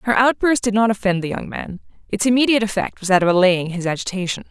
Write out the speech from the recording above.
Her outburst did not offend the young man. Its immediate effect was that of allaying his agitation.